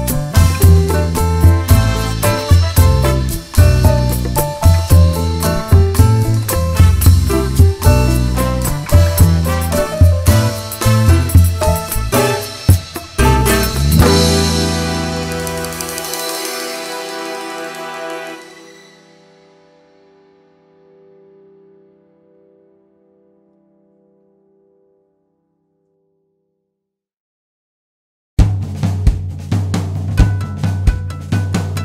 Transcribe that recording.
(no speech)